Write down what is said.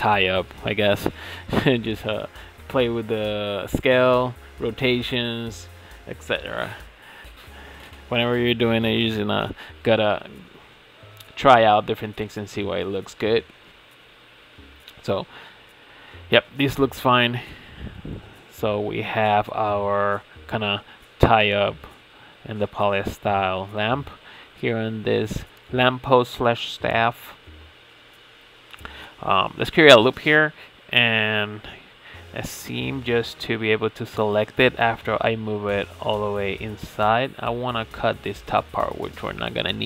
tie up, I guess. And just play with the scale, rotations, etc. Whenever you're doing it, you're just gotta try out different things and see why it looks good. So yep, this looks fine. So we have our kind of tie up in the polystyle lamp here on this lamppost / staff. Let's create a loop here and a seam just to be able to select it after I move it all the way inside. I want to cut this top part, which we're not gonna need.